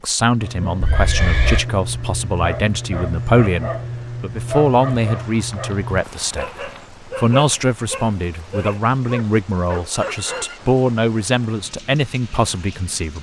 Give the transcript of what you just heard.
sounded him on the question of Chichikov's possible identity with Napoleon, but before long they had reason to regret the step. For Nozdrev responded with a rambling rigmarole such as bore no resemblance to anything possibly conceivable.